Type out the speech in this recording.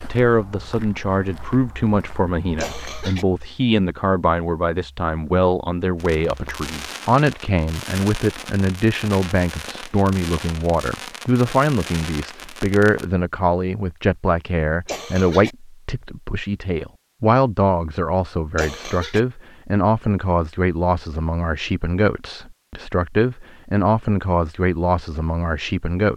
The terror of the sudden charge had proved too much for Mahina, and both he and the carbine were by this time well on their way up a tree. On it came, and with it an additional bank of stormy-looking water. He was a fine-looking beast, bigger than a collie, with jet-black hair and a white-tipped bushy tail. Wild dogs are also very destructive, and often caused great losses among our sheep and goats.